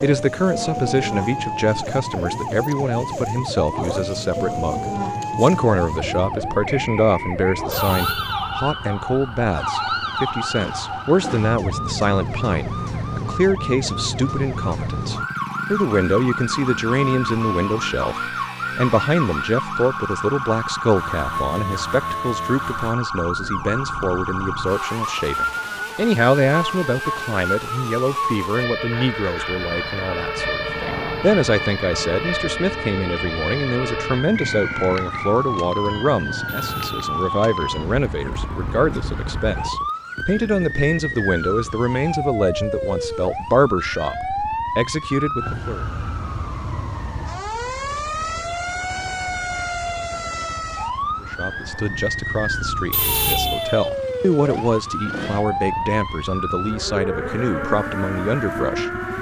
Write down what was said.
It is the current supposition of each of Jeff's customers that everyone else but himself uses a separate mug. One corner of the shop is partitioned off and bears the sign, "Hot and cold baths, 50 cents. Worse than that was the Silent Pine, a clear case of stupid incompetence. Through the window you can see the geraniums in the window shelf, and behind them Jeff Thorpe with his little black skull cap on and his spectacles drooped upon his nose as he bends forward in the absorption of shaving. Anyhow, they asked him about the climate and yellow fever and what the Negroes were like and all that sort of thing. Then, as I think I said, Mr. Smith came in every morning and there was a tremendous outpouring of Florida water and rums, essences and revivers and renovators, regardless of expense. Painted on the panes of the window is the remains of a legend that once spelt barber shop, executed with the flourish. Shop that stood just across the street from this hotel. Knew what it was to eat flour-baked dampers under the lee side of a canoe propped among the underbrush,